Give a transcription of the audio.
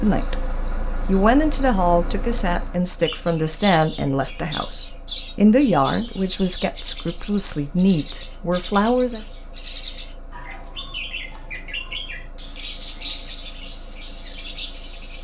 night. He went into the hall, took his hat and stick from the stand, and left the house. In the yard, which was kept scrupulously neat, were flowers and